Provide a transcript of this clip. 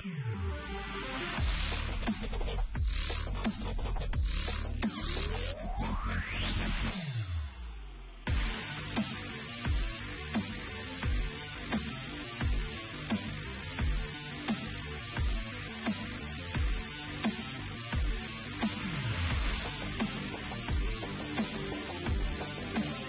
(no speech)